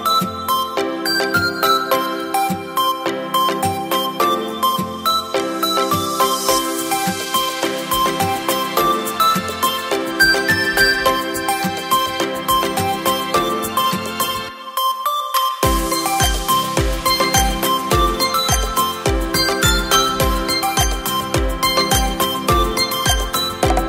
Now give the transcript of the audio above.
(no speech)